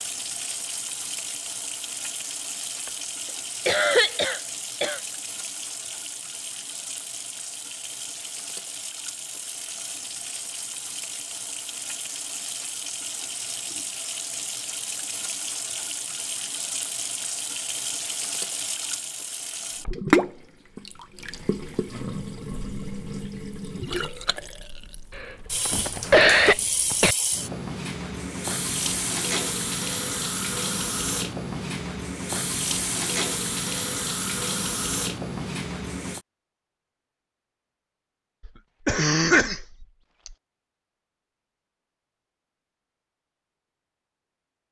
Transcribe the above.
(no speech)